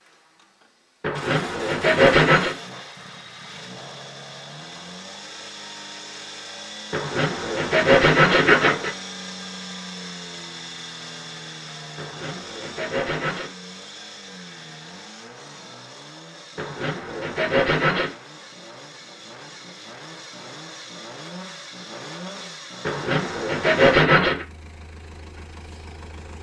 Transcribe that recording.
(no speech)